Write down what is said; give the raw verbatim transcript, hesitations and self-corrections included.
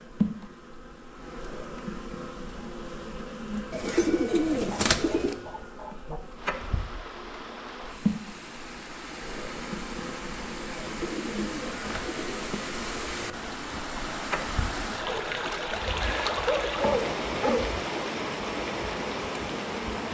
(no speech)